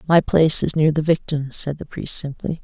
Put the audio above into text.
"My place is near the victim," said the priest simply.